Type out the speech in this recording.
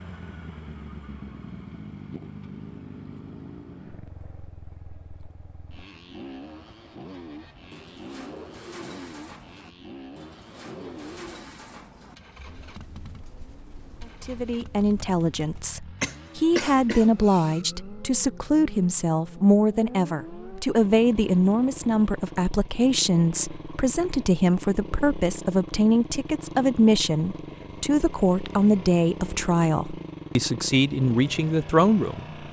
Activity and intelligence. He had been obliged to seclude himself more than ever, to evade the enormous number of applications presented to him for the purpose of obtaining tickets of admission to the court on the day of trial. He succeed in reaching the throne room,